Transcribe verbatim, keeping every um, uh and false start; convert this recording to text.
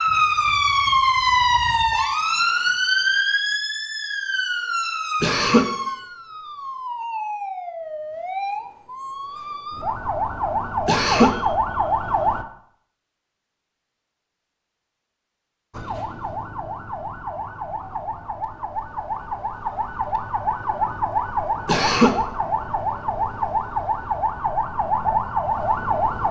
(no speech)